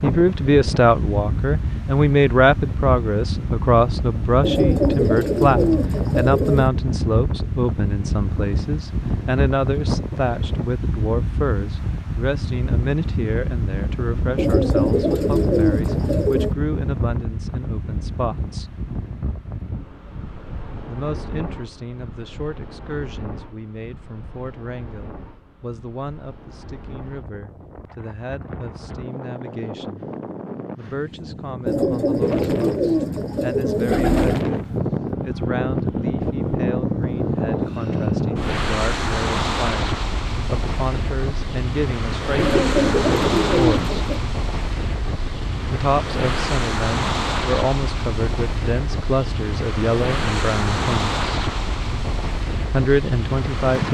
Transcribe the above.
He proved to be a stout walker, and we made rapid progress across the brushy, timbered flat, and up the mountain slopes, open in some places, and in others thatched with dwarf firs, resting a minute here and there to refresh ourselves with huckleberries, which grew in abundance in open spots. The most interesting of the short excursions we made from Fort Wrangell was the one up the Stikine River to the head of steam navigation. The birch is common on the lower slopes and is very effective, its round, leafy, pale green head contrasting with dark, yellow spires of the conifers and giving a striking effect to the forest. The tops of some of them were almost covered with dense clusters of yellow and brown cones. 125